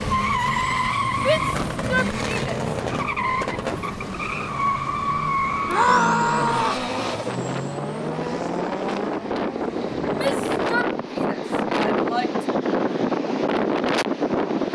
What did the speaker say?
(no speech)